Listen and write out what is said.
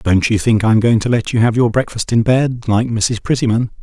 Don't you think I'm going to let you have your breakfast in bed, like Mrs. Prettyman?